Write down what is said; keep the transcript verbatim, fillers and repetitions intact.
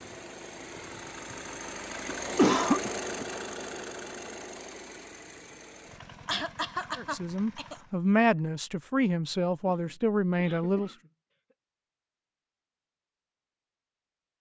Paroxysm of madness to free himself while there still remained a little